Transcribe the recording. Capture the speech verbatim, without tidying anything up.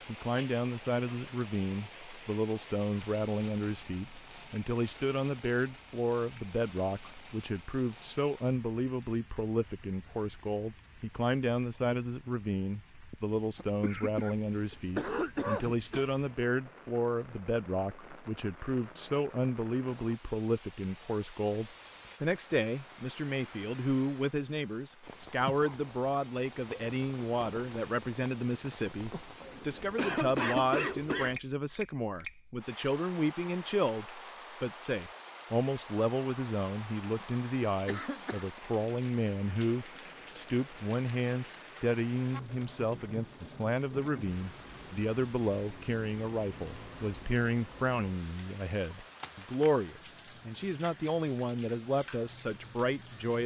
He climbed down the side of the ravine, the little stones rattling under his feet, until he stood on the bared floor of the bedrock, which had proved so unbelievably prolific in coarse gold. He climbed down the side of the ravine, the little stones rattling under his feet, until he stood on the bared floor of the bedrock, which had proved so unbelievably prolific in coarse gold. The next day, Mister Mayfield, who, with his neighbors, scoured the broad lake of eddying water that represented the Mississippi, discovered the tub lodged in the branches of a sycamore, with the children weeping and chilled, but safe. Almost level with his own, he looked into the eyes of a crawling man who, stooped, one hand steadying himself against the slant of the ravine, the other below, carrying a rifle, was peering frowningly ahead. Glorious! And she is not the only one that has left us such bright, joyous